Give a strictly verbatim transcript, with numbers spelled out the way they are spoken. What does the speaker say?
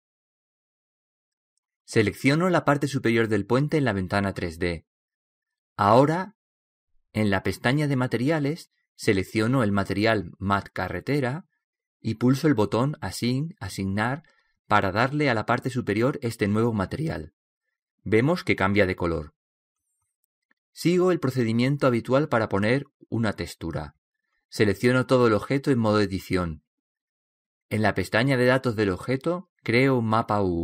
Selecciono la parte superior del puente en la ventana tres D. Ahora, en la pestaña de materiales, selecciono el material Mat Carretera y pulso el botón Assign, Asignar para darle a la parte superior este nuevo material. Vemos que cambia de color. Sigo el procedimiento habitual para poner una textura. Selecciono todo el objeto en modo edición. En la pestaña de datos del objeto, creo un mapa U V.